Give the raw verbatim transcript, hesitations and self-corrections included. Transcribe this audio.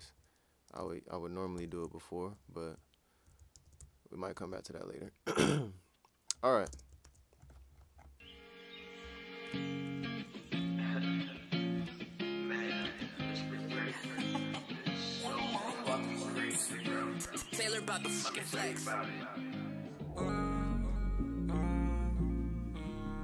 I would I would normally do it before, but we might come back to that later. All right. Taylor about the fucking flex.